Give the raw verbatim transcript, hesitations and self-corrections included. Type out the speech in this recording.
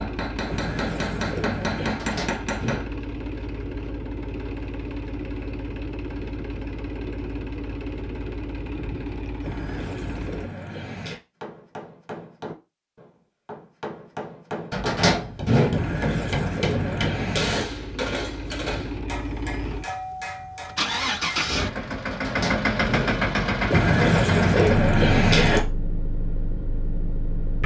(no speech)